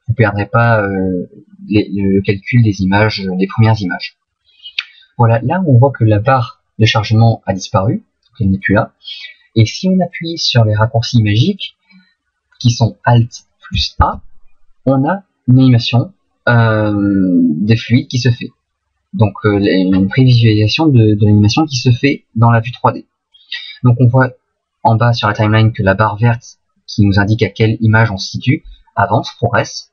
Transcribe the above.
vous perdrez pas le calcul des images, des premières images. Voilà, là on voit que la barre de chargement a disparu, donc elle n'est plus là. Et si on appuie sur les raccourcis magiques, qui sont Alt plus A, on a une animation des fluides qui se fait. Donc une prévisualisation de l'animation qui se fait dans la vue 3D. Donc on voit en bas sur la timeline que la barre verte qui nous indique à quelle image on se situe avance, progresse.